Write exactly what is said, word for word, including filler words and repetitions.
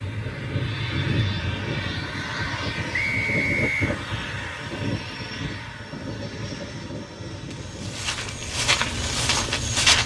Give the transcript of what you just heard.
(no speech)